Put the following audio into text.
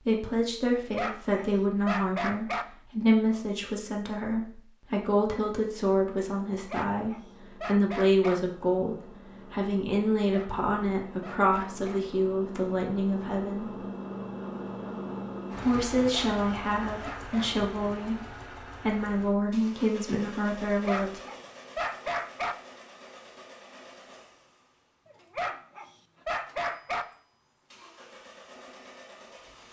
They pledged their faith that they would not harm her, and a message was sent to her. A gold-hilted sword was on his thigh, and the blade was of gold, having inlaid upon it a cross of the hue of the lightning of heaven. Horses shall I have, and chivalry, and my lord and kinsman Arthur will attend.